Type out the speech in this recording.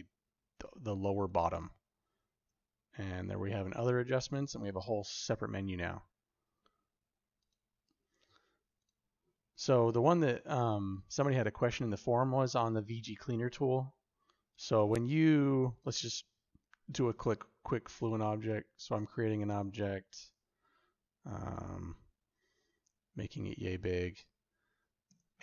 the lower bottom. And there we have other adjustments, and we have a whole separate menu now. So the one that somebody had a question in the forum was on the VG Cleaner tool. So when you, let's just do a quick Fluent object. So I'm creating an object, making it yay big.